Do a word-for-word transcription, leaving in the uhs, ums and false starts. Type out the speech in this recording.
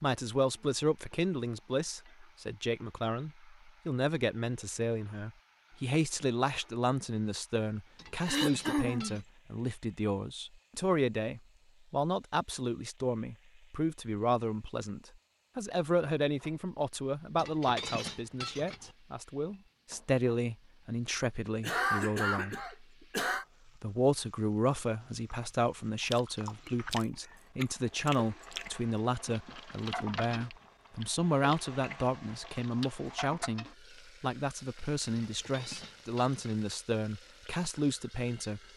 Might as well split her up for kindling's bliss, said Jake McLaren. You'll never get men to sail in her. He hastily lashed the lantern in the stern, cast loose the painter, and lifted the oars. Victoria Day, while not absolutely stormy, proved to be rather unpleasant. Has Everett heard anything from Ottawa about the lighthouse business yet? Asked Will. Steadily and intrepidly he rowed along. The water grew rougher as he passed out from the shelter of Blue Point into the channel between the latter and Little Bear. From somewhere out of that darkness came a muffled shouting, like that of a person in distress. The lantern in the stern cast loose the painter